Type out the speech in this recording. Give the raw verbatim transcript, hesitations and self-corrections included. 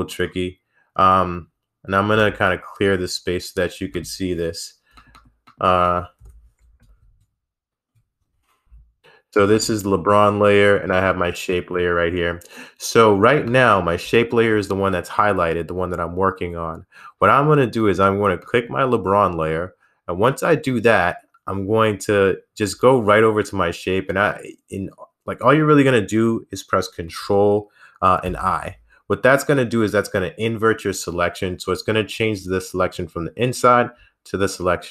tricky. Um, and I'm going to kind of clear the space so that you could see this. Uh, so this is LeBron layer, and I have my shape layer right here. So right now, my shape layer is the one that's highlighted, the one that I'm working on. What I'm going to do is I'm going to click my LeBron layer. And once I do that, I'm going to just go right over to my shape. And I, in like all you're really going to do is press Control uh, and I. What that's going to do is that's going to invert your selection. So it's going to change the selection from the inside to the selection